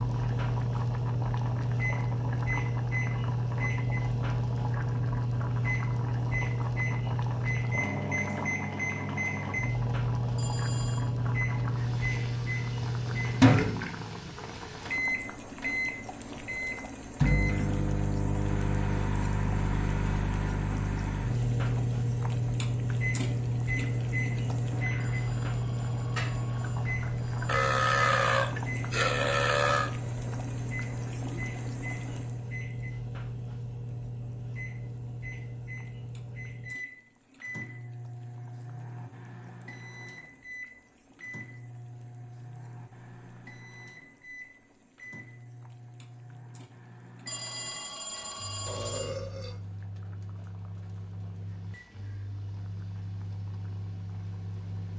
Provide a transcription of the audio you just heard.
(no speech)